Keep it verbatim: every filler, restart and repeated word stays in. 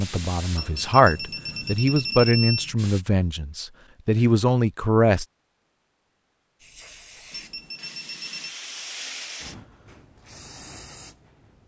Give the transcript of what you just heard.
at the bottom of his heart that he was but an instrument of vengeance, that he was only caressed.